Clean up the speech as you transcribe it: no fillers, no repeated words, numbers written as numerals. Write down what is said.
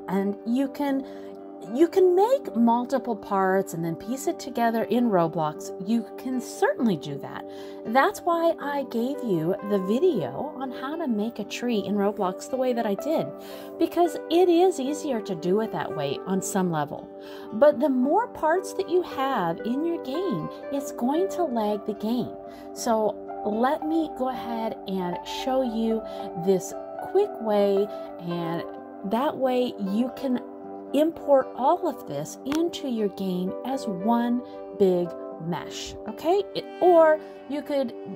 And you can make multiple parts and then piece it together in Roblox. You can certainly do that. That's why I gave you the video on how to make a tree in Roblox the way that I did, because it is easier to do it that way on some level. But the more parts that you have in your game, it's going to lag the game. So let me go ahead and show you this quick way, and that way you can import all of this into your game as one big mesh, okay? Or you could